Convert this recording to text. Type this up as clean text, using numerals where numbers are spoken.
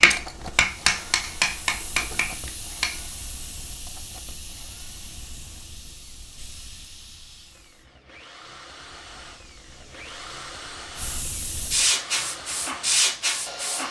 (no speech)